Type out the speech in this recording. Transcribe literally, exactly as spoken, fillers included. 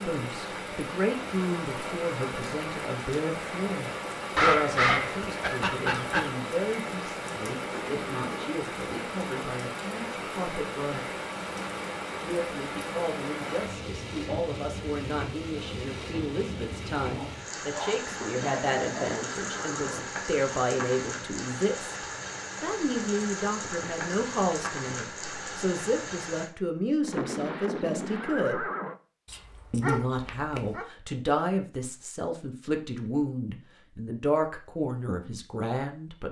First, the great room before her presented a bare floor, whereas on the first page it was being very decently, if not cheerfully, covered by a huge carpet rug. Therefore, it called an injustice to all of us who are not English in Queen Elizabeth's time that Shakespeare had that advantage and was thereby enabled to resist. That evening the doctor had no calls to make, so Zip was left to amuse himself as best he could. He knew not how to die of this self-inflicted wound in the dark corner of his grand but